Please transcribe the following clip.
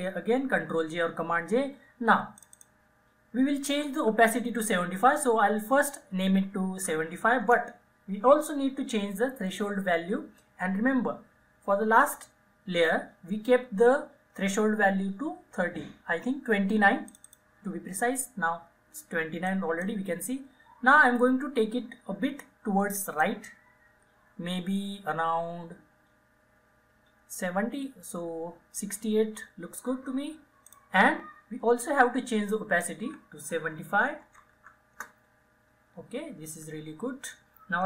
again Control J or Command J. Now we will change the opacity to 75. So I'll first name it to 75, but we also need to change the threshold value. And remember, for the last layer we kept the threshold value to 30, I think 29 to be precise. Now it's 29 already, we can see. Now I'm going to take it a bit towards right, maybe around 70, so 68 looks good to me. And we also have to change the opacity to 75. Okay, this is really good. Now